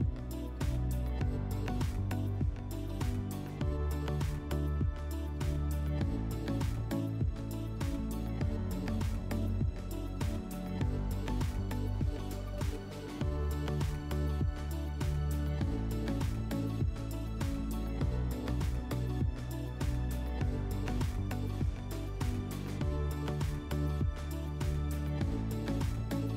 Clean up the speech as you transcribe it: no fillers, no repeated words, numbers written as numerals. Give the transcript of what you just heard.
(no speech)